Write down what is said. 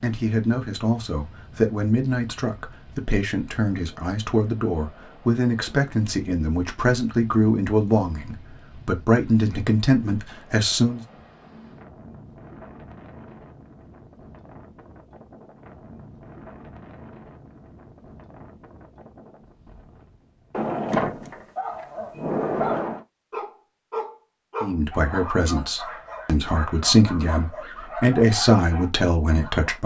And he had noticed also that when midnight struck the patient turned his eyes toward the door with an expectancy in them which presently grew into a longing, but brightened into contentment as soon as by her presence. His heart would sink again, and a sigh would tell when it touched